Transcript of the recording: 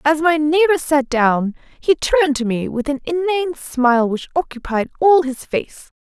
As my neighbor sat down, he turned to me with an inane smile which occupied all his face.